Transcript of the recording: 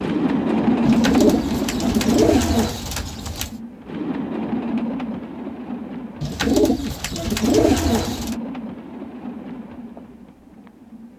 (no speech)